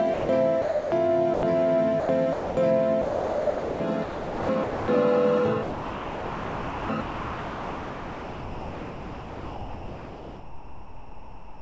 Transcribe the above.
(no speech)